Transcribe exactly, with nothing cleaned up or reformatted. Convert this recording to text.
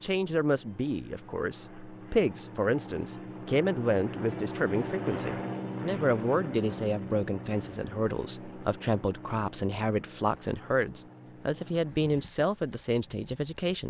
change there must be, of course. Pigs, for instance, came and went with disturbing frequency. Never a word did he say of broken fences and hurdles, of trampled crops and harried flocks and herds, as if he had been himself at the same stage of education.